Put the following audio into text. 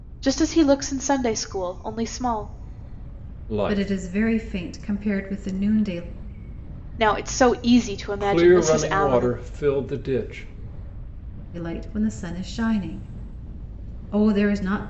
Just as he looks in Sunday school, only small. Light. But it is very faint compared with the noonday. Now it's so easy to imagine Clear Mrs. running Allen. Water filled the ditch. Light when the sun is shining. Oh, there is not